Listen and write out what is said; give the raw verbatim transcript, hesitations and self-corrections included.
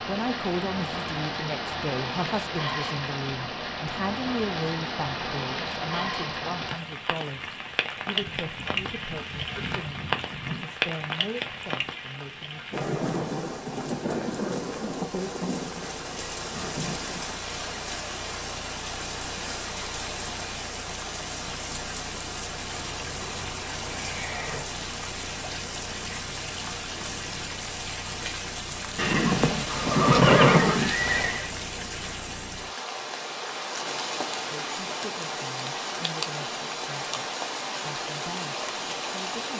When I called on Missus Lee the next day, her husband was in the room, and handing me a roll of bank bills, amounting to one hundred dollars, he requested me to purchase the dinner, and to spare no expense in making it easy. So considered me in the domestic circle. Something bad. Or a good